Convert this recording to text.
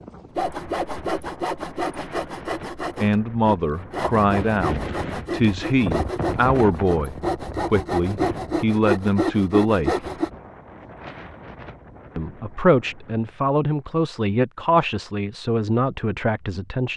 And mother cried out, "'Tis he, our boy." Quickly he led them to the lake. Approached and followed him closely, yet cautiously, so as not to attract his attention.